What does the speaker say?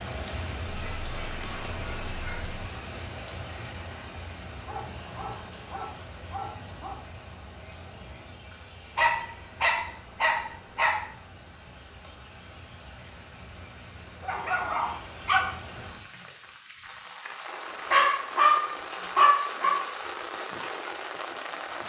(no speech)